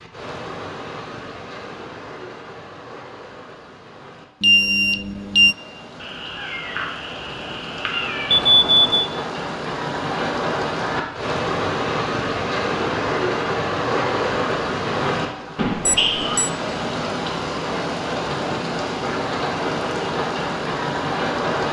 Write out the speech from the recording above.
(no speech)